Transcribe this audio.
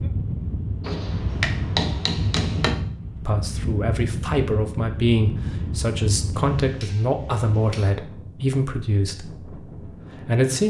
Pass through every fiber of my being, such as contact with no other mortal had even produced. And it seemed